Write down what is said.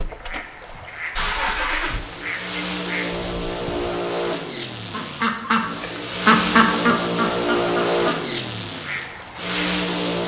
(no speech)